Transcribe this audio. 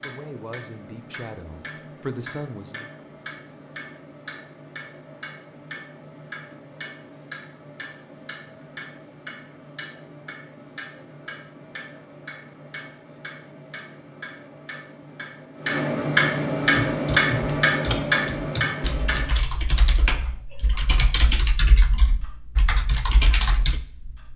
The way was in deep shadow, for the sun was